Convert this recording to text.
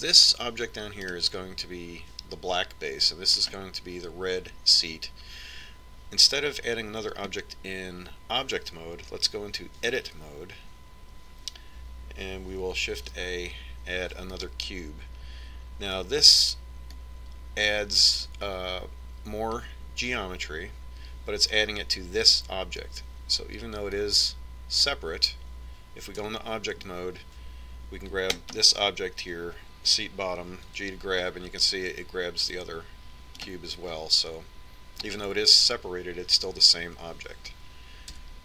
This object down here is going to be the black base, and this is going to be the red seat. Instead of adding another object in object mode, let's go into edit mode, and we will Shift A, add another cube. Now this adds more geometry, but it's adding it to this object. So even though it is separate, if we go into object mode, we can grab this object here, seat bottom, G to grab, and you can see it grabs the other cube as well. So even though it is separated, it's still the same object.